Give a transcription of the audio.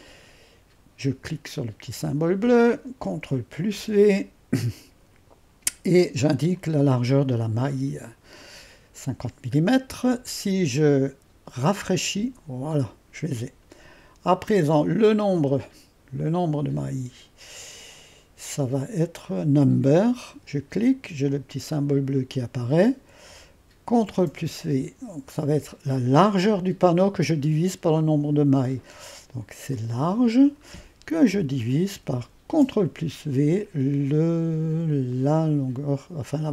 Je clique sur le petit symbole bleu, CTRL plus V, et j'indique la largeur de la maille, 50 mm. Si je rafraîchis, voilà, je les ai. À présent, le nombre de mailles, ça va être number. Je clique, j'ai le petit symbole bleu qui apparaît. CTRL plus V, donc ça va être la largeur du panneau que je divise par le nombre de mailles. Donc c'est large que je divise par CTRL plus V, la longueur, enfin